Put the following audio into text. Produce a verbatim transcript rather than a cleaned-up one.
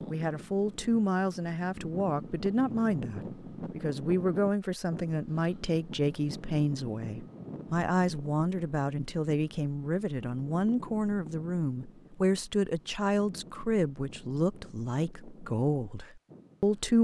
We had a full two miles and a half to walk, but did not mind that, because we were going for something that might take Jakey's pains away. My eyes wandered about until they became riveted on one corner of the room, where stood a child's crib which looked like gold. Full two